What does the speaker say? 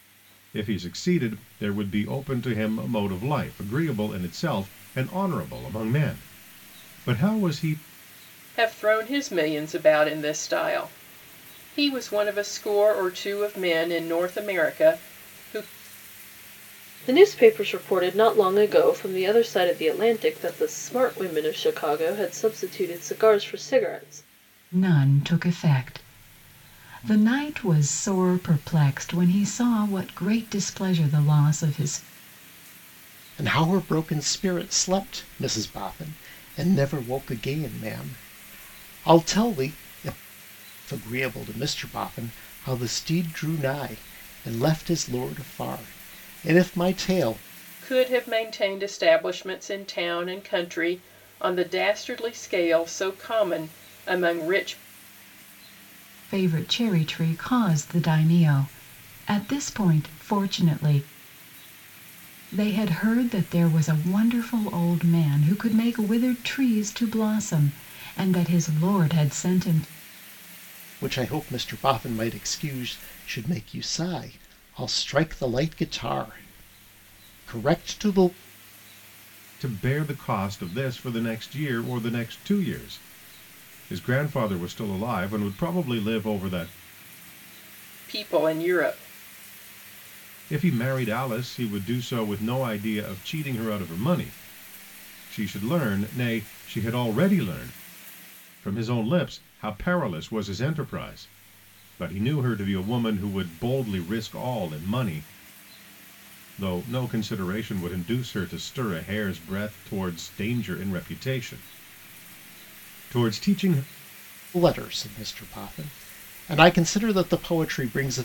If he succeeded, there would be open to him a mode of life, agreeable in itself, and honourable among men. But how was he have thrown his millions about in this style? He was one of a score or two of men in North America who... The newspapers reported not long ago from the other side of the Atlantic that the smart women of Chicago had substituted cigars for cigarettes. None took effect. The knight was sore perplexed when he saw what great displeasure the loss of his... And how her broken spirit slept, Mrs. Boffin, and never woke again, ma'am. I'll tell thee, if agreeable to Mr. Boffin, how the steed drew nigh, and left his lord afar, and if my tale could have maintained establishments in town and country on the dastardly scale so common among rich... Favorite cherry tree caused the daimyo. At this point, fortunately, they had heard that there was a wonderful old man who could make withered trees to blossom, and that his lord had sent him, which I hope Mr. Boffin might excuse should make you sigh. I'll strike the light guitar. Correct to bear the cost of this for the next year or the next 2 years. His grandfather was still alive and would probably live over that people in Europe. If he married Alice, he would do so with no idea of cheating her out of her money. She should learn, nay, she had already learned, from his own lips, how perilous was his enterprise. But he knew her to be a woman who would boldly risk all in money, though no consideration would induce her to stir a hair's breadth towards danger in reputation. Towards teaching her letters, said Mr. Boffin, and I consider that the poetry brings